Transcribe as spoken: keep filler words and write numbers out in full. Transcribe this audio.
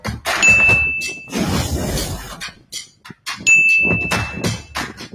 (no speech)